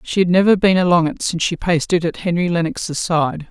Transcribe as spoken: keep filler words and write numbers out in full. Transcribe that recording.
She had never been along it since she pasted at Henry Lennox's side.